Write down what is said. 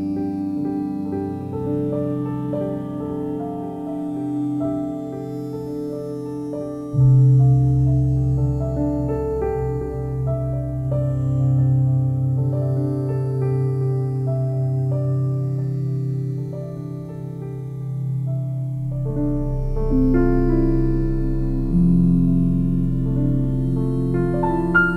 (no speech)